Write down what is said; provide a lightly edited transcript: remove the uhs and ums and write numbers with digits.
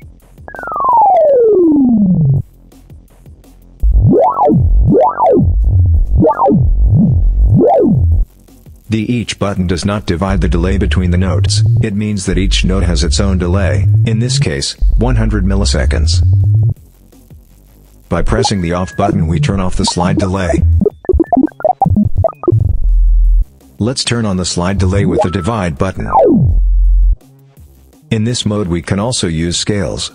The each button does not divide the delay between the notes. It means that each note has its own delay, in this case, 100 milliseconds. By pressing the off button we turn off the slide delay. Let's turn on the slide delay with the divide button. In this mode we can also use scales.